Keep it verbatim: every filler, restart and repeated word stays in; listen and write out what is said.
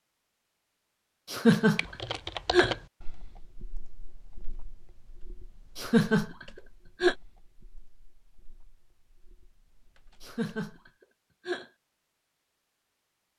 (no speech)